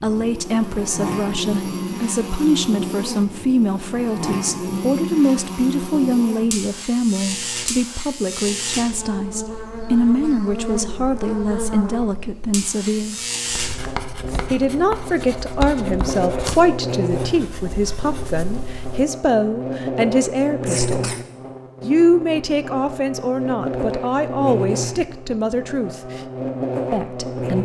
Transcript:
A late empress of Russia, as a punishment for some female frailties, ordered a most beautiful young lady of family to be publicly chastised, in a manner which was hardly less indelicate than severe. He did not forget to arm himself quite to the teeth with his pop-gun, his bow, and his air pistol. You may take offense or not, but I always stick to Mother Truth. And